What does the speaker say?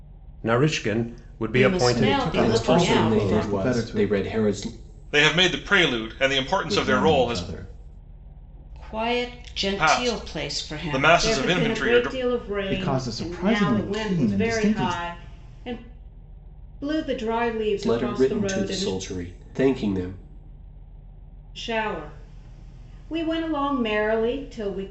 Narishkin would be appointed to they read Herod's. They have made the prelude, and the importance of their role has... Quiet, genteel place for him. The masses of infantry are... Because the surprisingly keen and distinctive... and blew the dry leaves across the road to the soldiery, thanking them. Shower. We went along merrily till we